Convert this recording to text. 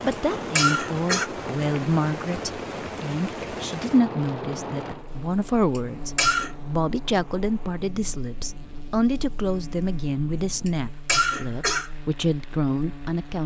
But that ain't all, wailed Margaret, and she did not notice that at one of her words Bobby chuckled and parted his lips, only to close them again with a snap lip which had grown unaccountably